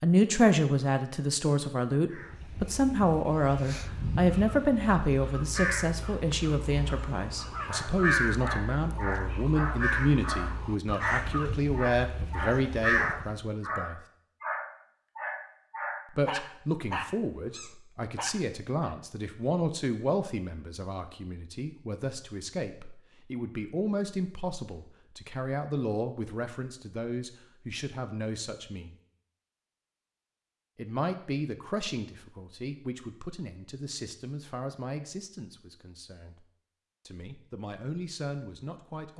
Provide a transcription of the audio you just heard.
A new treasure was added to the stores of our loot, but somehow or other, I have never been happy over the successful issue of the Enterprise. I suppose there was not a man or a woman in the community who was not accurately aware of the very day of Crasweller's birth. But looking forward, I could see at a glance that if one or two wealthy members of our community were thus to escape, it would be almost impossible to carry out the law with reference to those who should have no such means. It might be the crushing difficulty which would put an end to the system as far as my existence was concerned. To me, that my only son was not quite